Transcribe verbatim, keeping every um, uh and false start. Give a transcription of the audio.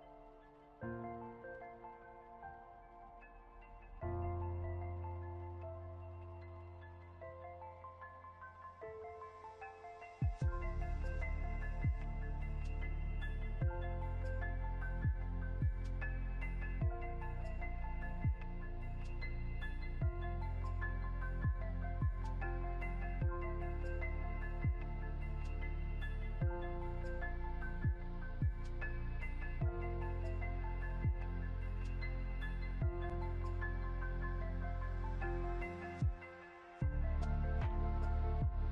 (no speech)